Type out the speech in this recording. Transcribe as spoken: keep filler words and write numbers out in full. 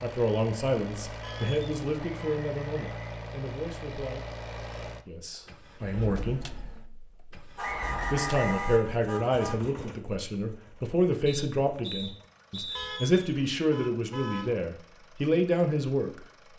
After a long silence, the head was lifted for another moment, and the voice replied, "Yes, I am working." This time a pair of haggard eyes had looked at the questioner before the face had dropped again. As if to be sure that it was really there, he laid down his work,